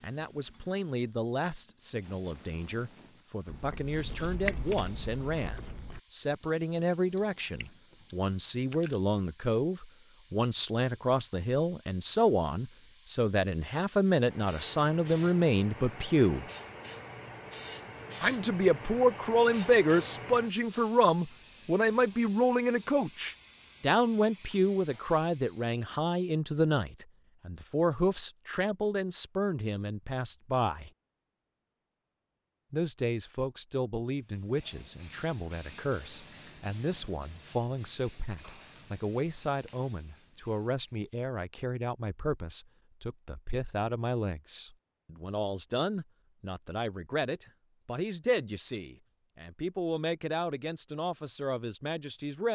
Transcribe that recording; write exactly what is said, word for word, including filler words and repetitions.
and that was plainly the last signal of danger, for the Buccaneers turned at once and ran, separating in every direction, one seaward along the cove, one slant across the hill, and so on, so that in half a minute not a sign of them remained but Pew. "I'm to be a poor crawling beggar sponging for rum when I might be rolling in a coach." Down went Pew with a cry that rang high into the night, and the four hoofs trampled and spurned him and passed by. Those days folks still believed in witches and trembled at a curse, and this one, falling so pat, like a wayside omen, to arrest me ere I carried out my purpose, took the pith out of my legs. When all's done, not that I regret it, but he's dead, you see, and people will make it out against an officer of His Majesty's Red